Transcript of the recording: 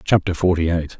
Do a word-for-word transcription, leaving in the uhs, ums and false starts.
Chapter forty-eight.